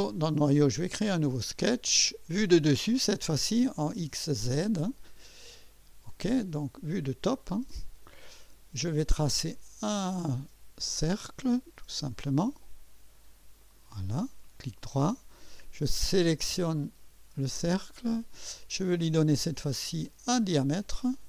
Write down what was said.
Dans Noyau, je vais créer un nouveau sketch, vue de dessus, cette fois-ci en XZ. Ok, donc vue de top. Je vais tracer un cercle, tout simplement. Voilà, clic droit. Je sélectionne le cercle. Je vais lui donner cette fois-ci un diamètre.